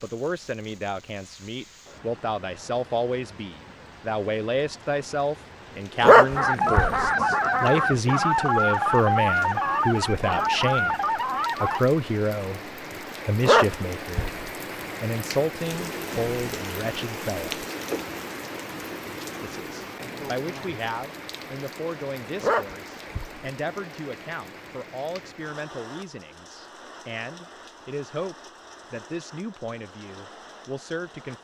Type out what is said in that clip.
But the worst enemy thou canst meet wilt thou thyself always be. Thou waylayest thyself in caverns and forests. Life is easy to live for a man who is without shame. A crow hero, a mischief maker, an insulting, cold, and wretched fellow. This is by which we have, in the foregoing discourse, endeavored to account for all experimental reasonings, and it is hoped that this new point of view will serve to confirm